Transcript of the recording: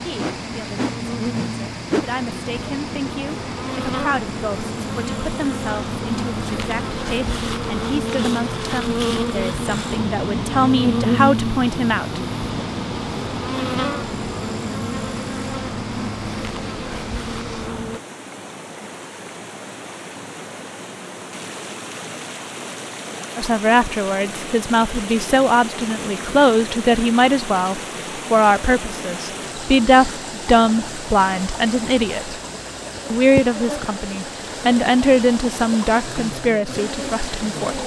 He, the other answered. Did I mistake him, think you? If a crowd of ghosts were to put themselves into his exact shape, and he stood amongst them, there is something that would tell me how to point him out. Ever afterwards, his mouth would be so obstinately closed that he might as well, for our purposes, be deaf, dumb, blind, and an idiot. Wearied of his company, and entered into some dark conspiracy to thrust him forth.